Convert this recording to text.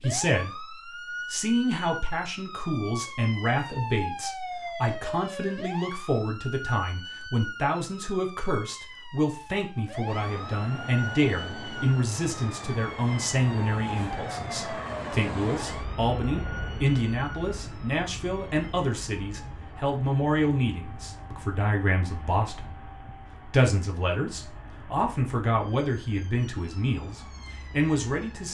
He said, "Seeing how passion cools and wrath abates, I confidently look forward to the time when thousands who have cursed will thank me for what I have done and dare in resistance to their own sanguinary impulses." St. Louis, Albany, Indianapolis, Nashville, and other cities held memorial meetings. Look for diagrams of Boston. Dozens of letters, often forgot whether he had been to his meals, and was ready to